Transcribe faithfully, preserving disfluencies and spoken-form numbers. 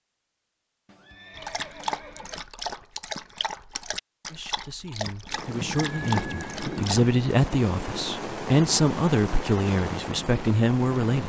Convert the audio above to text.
Wished to see him, he was shortly after exhibited at the office, and some other peculiarities respecting him were related.